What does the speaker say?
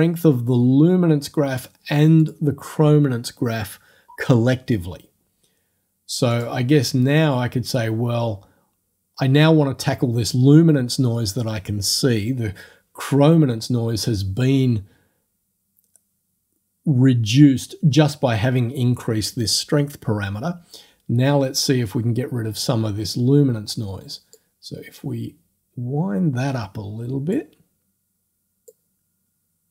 strength of the luminance graph and the chrominance graph collectively. So I guess now I could say, well, I now want to tackle this luminance noise that I can see. The chrominance noise has been reduced just by having increased this strength parameter. Now let's see if we can get rid of some of this luminance noise. So if we wind that up a little bit,